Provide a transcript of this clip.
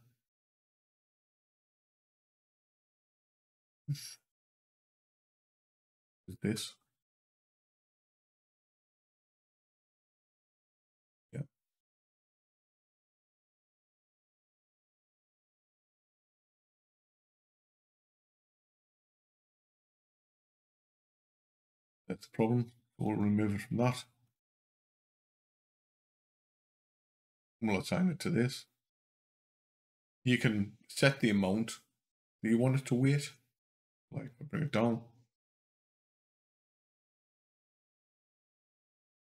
Is this? Yeah. That's the problem. We'll remove it from that. We'll assign it to this. You can set the amount that you want it to weight. Like, I'll bring it down.